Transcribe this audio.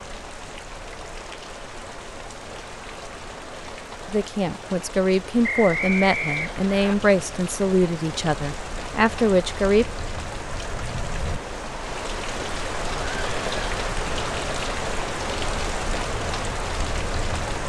The camp whence Gharib came forth and met him, and they embraced and saluted each other, after which Gharib